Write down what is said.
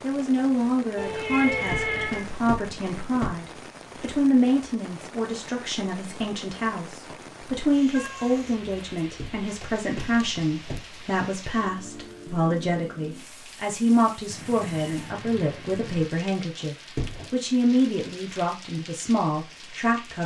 There was no longer a contest between poverty and pride, between the maintenance or destruction of his ancient house, between his old engagement and his present passion. That was past, apologetically, as he mopped his forehead and upper lip with a paper handkerchief, which he immediately dropped into the small, trap-covered